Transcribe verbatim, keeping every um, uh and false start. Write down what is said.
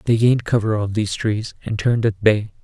They gained cover of these trees and turned at bay.